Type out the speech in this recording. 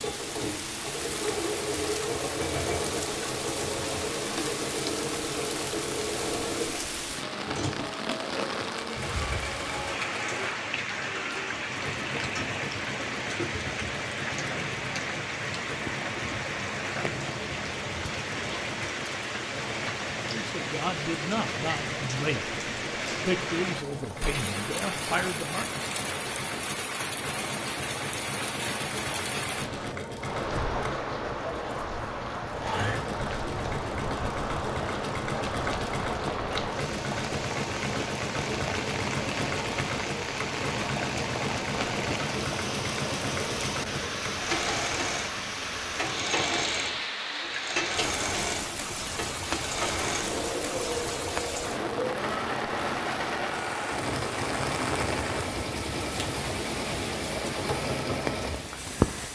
God did not drink victories over pain and death, fired the market.